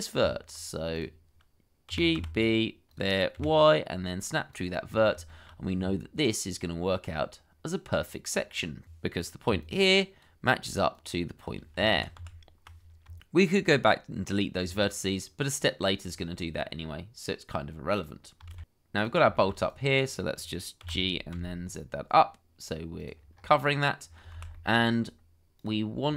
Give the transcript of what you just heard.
vert. So GB there, Y, and then snap to that vert, and we know that this is going to work out as a perfect section because the point here matches up to the point there. We could go back and delete those vertices, but a step later is going to do that anyway, so it's kind of irrelevant. Now we've got our bolt up here, so let's just G and then Z that up, so we're covering that, and we want